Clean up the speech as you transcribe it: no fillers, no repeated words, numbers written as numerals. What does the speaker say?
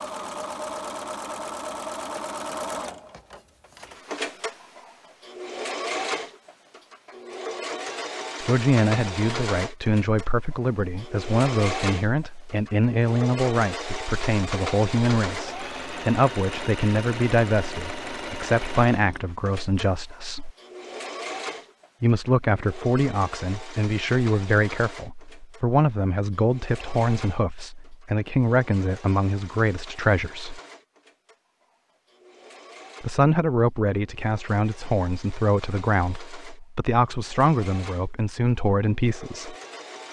Towards the end, I had viewed the right to enjoy perfect liberty as one of those inherent and inalienable rights which pertain to the whole human race, and of which they can never be divested, except by an act of gross injustice. You must look after 40 oxen, and be sure you are very careful, for one of them has gold-tipped horns and hoofs, and the king reckons it among his greatest treasures. The son had a rope ready to cast round its horns and throw it to the ground, but the ox was stronger than the rope and soon tore it in pieces.